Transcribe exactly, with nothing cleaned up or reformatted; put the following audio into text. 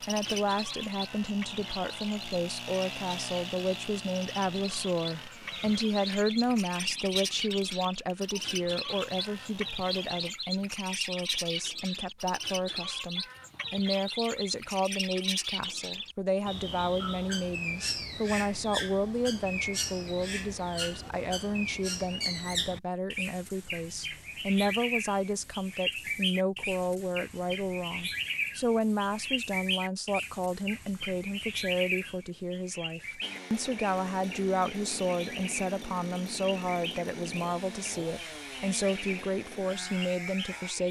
And at the last it happened him to depart from the place or castle, the which was named Avallisor. And he had heard no mass, the which he was wont ever to hear, or ever he departed out of any castle or place, and kept that for a custom. And therefore is it called the Maidens' Castle, for they have devoured many maidens. For when I sought worldly adventures for worldly desires, I ever enchewed them and had the better in every place. And never was I discomfit in no quarrel were it right or wrong. So when mass was done, Lancelot called him, and prayed him for charity for to hear his life. And Sir Galahad drew out his sword, and set upon them so hard that it was marvel to see it. And so through great force he made them to forsake